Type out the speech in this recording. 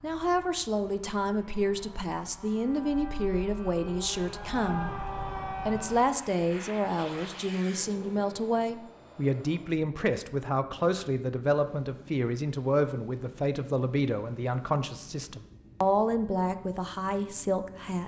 Now, however slowly time appears to pass, the end of any period of waiting is sure to come, and its last days or hours generally seem to melt away. We are deeply impressed with how closely the development of fear is interwoven with the fate of the libido and the unconscious system. All in black with a high silk hat.